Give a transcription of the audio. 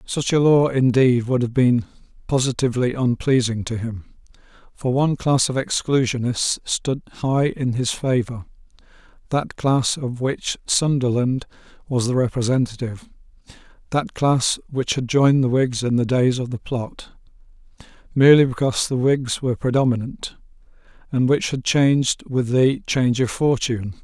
Such a law indeed would have been positively unpleasing to him, for one class of exclusionists stood high in his favour, that class of which Sunderland was the representative, that class which had joined the Whigs in the days of the Plot, merely because the Whigs were predominant, and which had changed with the change of fortune.